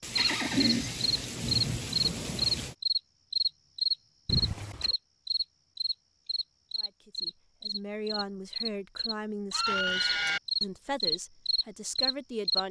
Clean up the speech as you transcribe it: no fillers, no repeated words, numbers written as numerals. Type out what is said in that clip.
Kitty, as Marianne was heard climbing the stairs, and Feathers had discovered the advantage